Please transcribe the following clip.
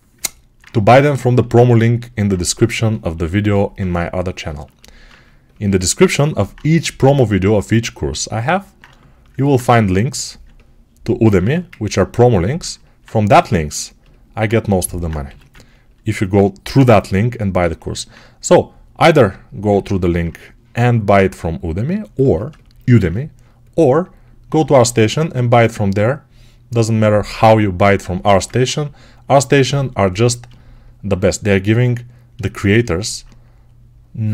to buy them from the promo link in the description of the video in my other channel. In the description of each promo video of each course I have, you will find links to Udemy, which are promo links. From that links, I get most of the money if you go through that link and buy the course. So either go through the link and buy it from Udemy, or go to ArtStation and buy it from there. Doesn't matter how you buy it from ArtStation. ArtStation are just the best. They are giving the creators